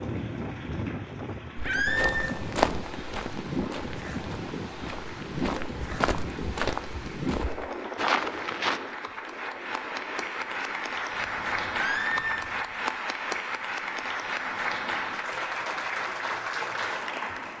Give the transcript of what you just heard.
(no speech)